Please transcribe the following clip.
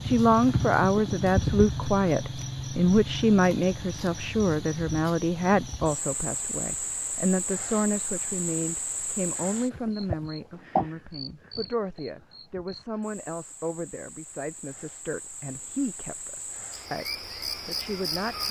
She longed for hours of absolute quiet, in which she might make herself sure that her malady had also passed away, and that the soreness which remained came only from the memory of former pain. But Dorothea, there was someone else over there besides Mrs. Sturt, and he kept us. But she would not